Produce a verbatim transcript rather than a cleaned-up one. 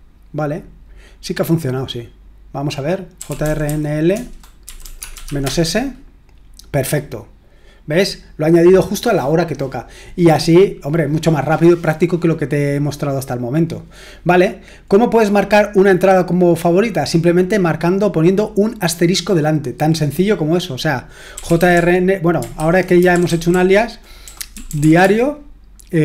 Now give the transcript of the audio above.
Vale, sí que ha funcionado, sí. Vamos a ver, jrnl menos s, perfecto. ¿Ves? Lo he añadido justo a la hora que toca. Y así, hombre, mucho más rápido y práctico que lo que te he mostrado hasta el momento. ¿Vale? ¿Cómo puedes marcar una entrada como favorita? Simplemente marcando, poniendo un asterisco delante. Tan sencillo como eso. O sea, jrn... Bueno, ahora que ya hemos hecho un alias, diario...